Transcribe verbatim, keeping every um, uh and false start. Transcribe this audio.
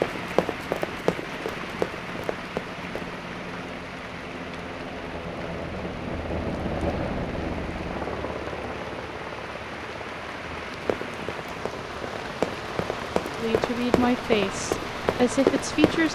To read my face, as if its features